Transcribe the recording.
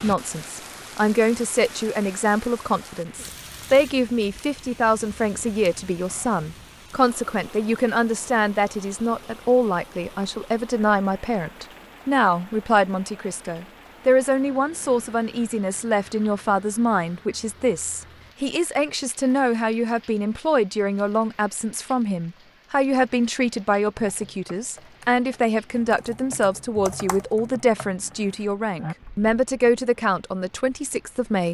Nonsense. I'm going to set you an example of confidence. They give me 50,000 francs a year to be your son. Consequently, you can understand that it is not at all likely I shall ever deny my parent. Now, replied Monte Cristo, there is only one source of uneasiness left in your father's mind, which is this. He is anxious to know how you have been employed during your long absence from him, how you have been treated by your persecutors, and if they have conducted themselves towards you with all the deference due to your rank. Remember to go to the Count on the 26th of May,